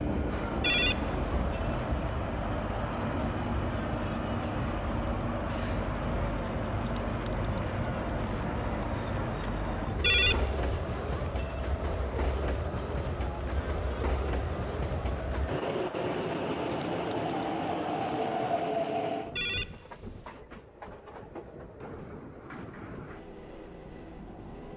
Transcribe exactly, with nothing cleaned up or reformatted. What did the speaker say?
(no speech)